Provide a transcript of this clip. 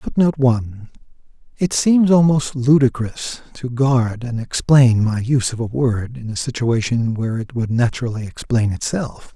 Footnote 1. It seems almost ludicrous to guard and explain my use of a word in a situation where it would naturally explain itself.